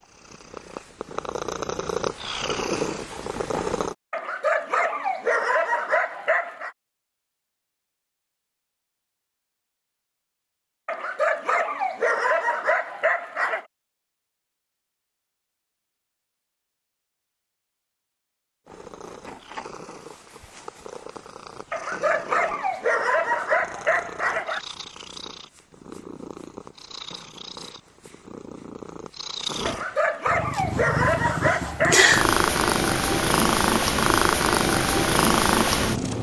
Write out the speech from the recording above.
(no speech)